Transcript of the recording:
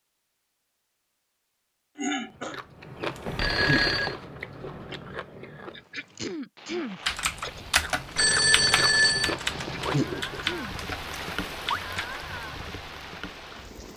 (no speech)